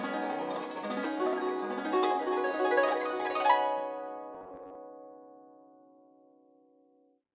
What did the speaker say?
(no speech)